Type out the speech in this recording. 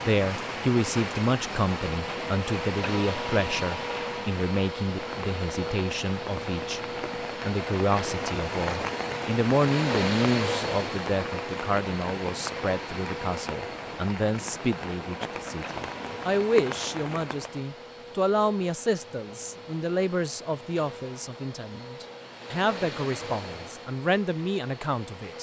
There he received much company and took a degree of pleasure in remaking the hesitation of each, and the curiosity of all. In the morning the news of the death of the cardinal was spread through the castle, and thence speedily reached the city. "I wish your majesty to allow me assistance in the labors of the office of intendant. Have the correspondence, and render me an account of it."